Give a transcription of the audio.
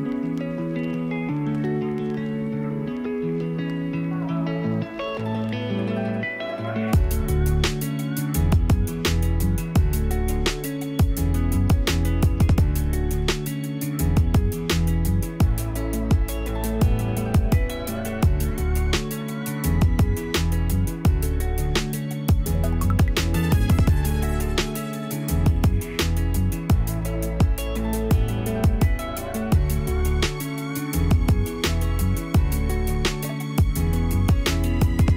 (no speech)